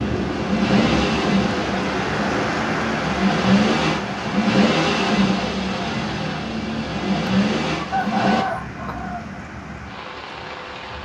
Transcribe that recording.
(no speech)